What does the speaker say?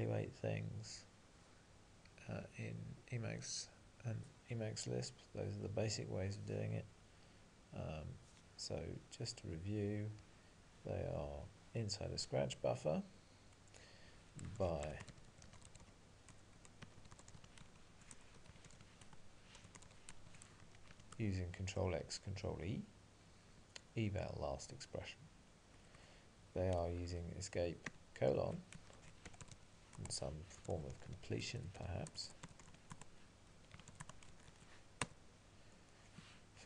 evaluate things in Emacs and Emacs Lisp. Those are the basic ways of doing it. So just to review, they are inside a scratch buffer by using Control-X, Control-E, eval last expression. They are using escape colon in some form of completion perhaps